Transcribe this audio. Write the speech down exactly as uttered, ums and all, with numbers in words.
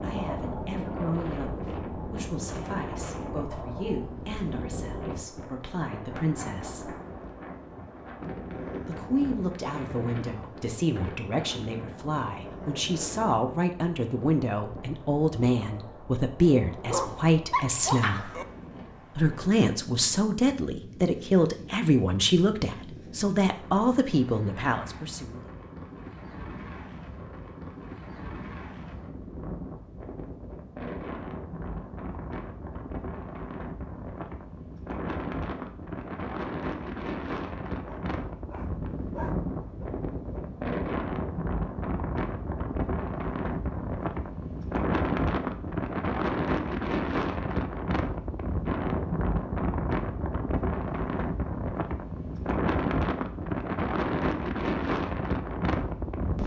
I have an ever-growing loaf, which will suffice both for you and ourselves, replied the princess. The queen looked out of the window to see in what direction they would fly, when she saw right under the window an old man with a beard as white as snow. But her glance was so deadly that it killed everyone she looked at, so that all the people in the palace pursued her.